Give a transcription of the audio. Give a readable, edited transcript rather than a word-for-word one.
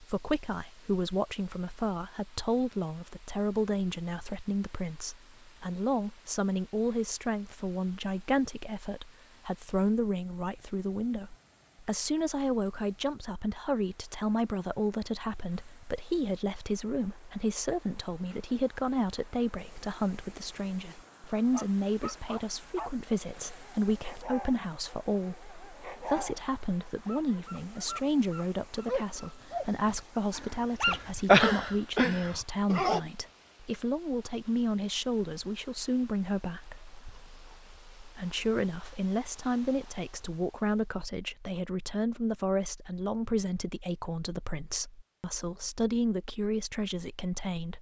for Quickeye, who was watching from afar, had told Long of the terrible danger now threatening the prince, and Long, summoning all his strength for one gigantic effort, had thrown the ring right through the window. As soon as I awoke I jumped up and hurried to tell my brother all that had happened, but he had left his room, and his servant told me that he had gone out at daybreak to hunt with the stranger. Friends and neighbours paid us frequent visits, and we kept open house for all. Thus it happened that one evening a stranger rode up to the castle and asked for hospitality, as he could not reach the nearest town that night. If Long will take me on his shoulders, we shall soon bring her back. And sure enough, in less time than it takes to walk round a cottage, they had returned from the forest, and Long presented the acorn to the prince. Studying the curious treasures it contained,